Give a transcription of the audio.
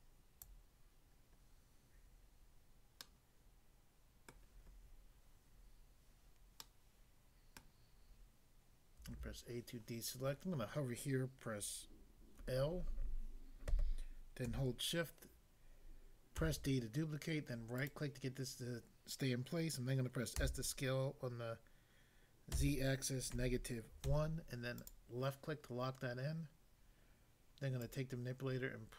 Press A to deselect. I'm going to hover here, press L, then hold Shift, press D to duplicate, then right click to get this to stay in place. I'm then going to press S to scale on the Z axis -1, and then left click to lock that in. Then I'm going to take the manipulator and